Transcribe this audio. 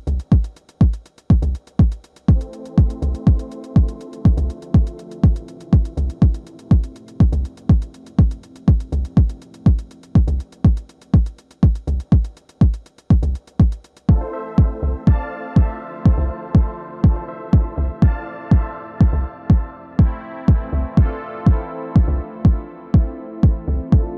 (no speech)